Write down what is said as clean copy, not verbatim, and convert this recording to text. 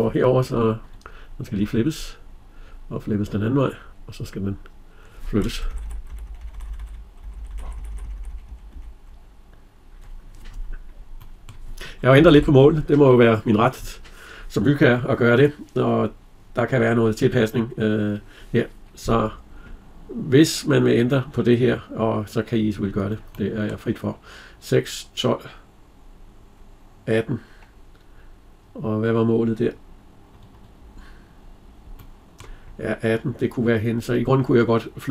Og herover så den skal lige flippes, og flippes den anden vej, og så skal den flyttes. Jeg har ændret lidt på mål. Det må jo være min ret som bygherre at gøre det, og der kan være noget tilpasning her. Så hvis man vil ændre på det her, og så kan I selvfølgelig gøre det. Det er jeg frit for. 6, 12, 18. Og hvad var målet der? Ja, 18. Det kunne være hen. Så i grunden kunne jeg godt